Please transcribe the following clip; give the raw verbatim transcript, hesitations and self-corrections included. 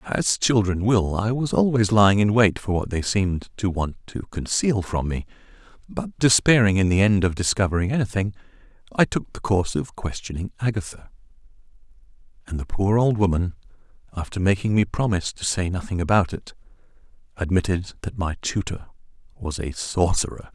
As children will, I was always lying in wait for what they seemed to want to conceal from me, but despairing in the end of discovering anything, I took the course of questioning Agatha. And the poor old woman, after making me promise to say nothing about it, admitted that my tutor was a sorcerer.